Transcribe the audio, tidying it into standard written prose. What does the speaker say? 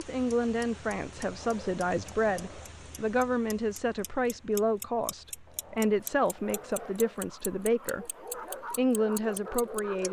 England and France have subsidized bread. The government has set a price below cost, and itself makes up the difference to the baker. England has appropriated